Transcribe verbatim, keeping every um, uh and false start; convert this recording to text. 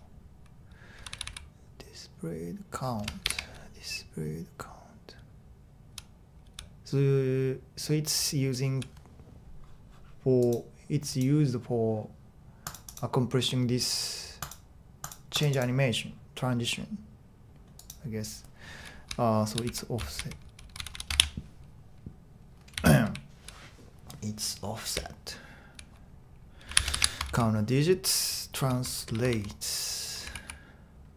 Displayed count. Displayed count. So so it's using for it's used for accomplishing this change animation transition, I guess. Uh, so it's offset. It's offset. Counter digits translates.